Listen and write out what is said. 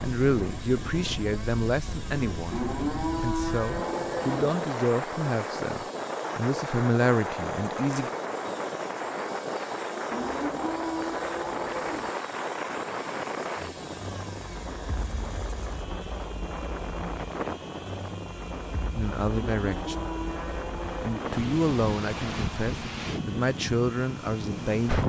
and really you appreciate them less than anyone, and so you don't deserve to have them. And with the familiarity and easy in another direction. And to you alone I can confess that my children are the bane